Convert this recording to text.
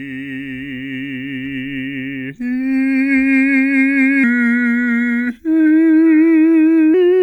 (no speech)